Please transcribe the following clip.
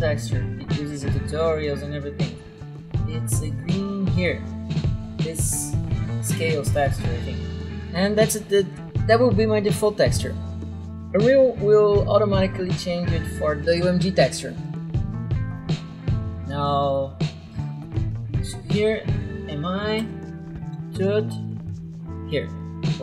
texture. It uses tutorials and everything. It's a green here. This scales texture, I think. And that's it. That will be my default texture. Unreal will automatically change it for the UMG texture. Now, so here am I? Here.